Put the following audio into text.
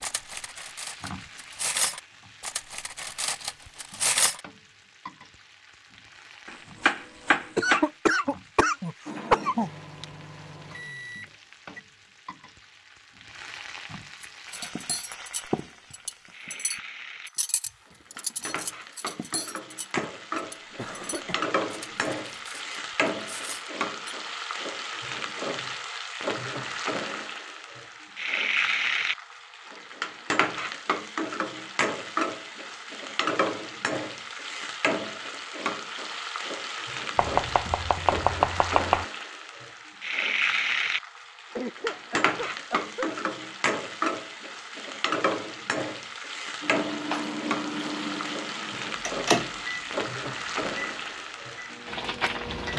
(no speech)